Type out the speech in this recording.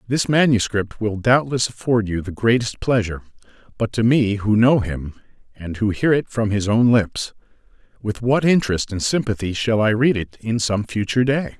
This manuscript will doubtless afford you the greatest pleasure, but to me, who know him, and who hear it from his own lips, with what interest and sympathy shall I read it in some future day?